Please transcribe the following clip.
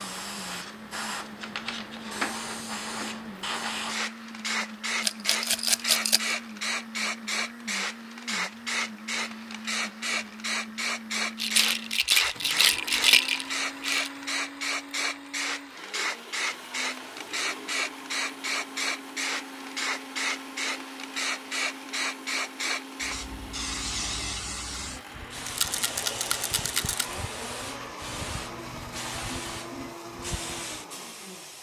(no speech)